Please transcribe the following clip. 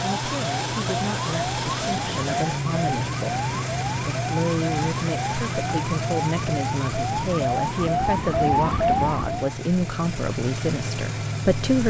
Again he did not lack the function of an omniscience. The slow, rhythmic, perfectly controlled mechanism of his tale, as he impressively rocked abroad, was incomparably sinister. But to